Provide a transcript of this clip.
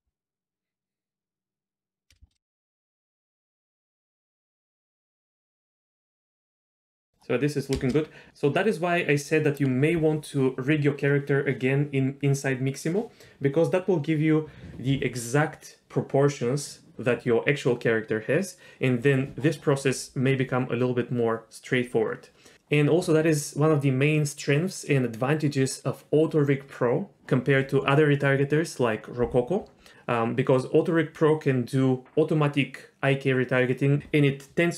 So this is looking good. So that is why I said that you may want to rig your character again inside Mixamo, because that will give you the exact proportions that your actual character has, and then this process may become a little bit more straightforward. And also that is one of the main strengths and advantages of AutoRig Pro compared to other retargeters like Rokoko, because AutoRig Pro can do automatic IK retargeting, and it tends